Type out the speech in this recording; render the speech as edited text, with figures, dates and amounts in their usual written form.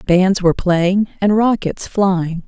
Bands were playing and rockets flying.